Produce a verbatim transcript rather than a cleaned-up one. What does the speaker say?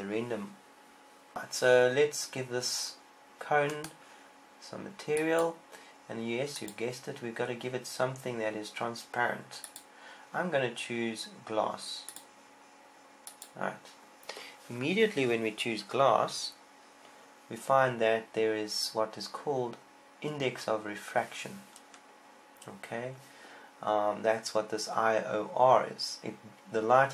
random. Right, so let's give this cone some material, and yes, you guessed it, we've got to give it something that is transparent. I'm going to choose glass. Alright. Immediately when we choose glass, we find that there is what is called index of refraction. Okay, um, that's what this I O R is. It, the light